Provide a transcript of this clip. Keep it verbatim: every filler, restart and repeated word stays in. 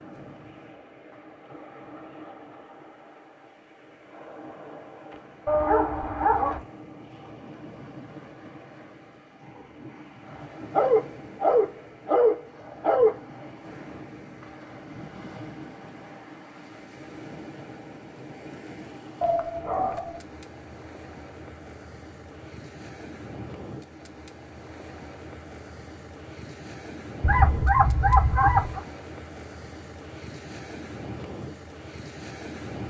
(no speech)